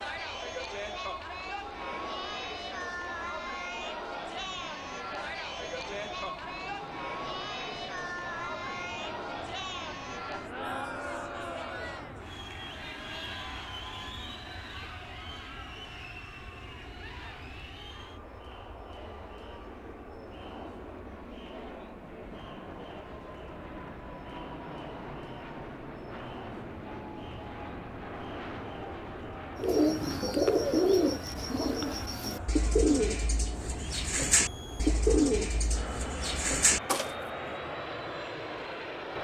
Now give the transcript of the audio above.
(no speech)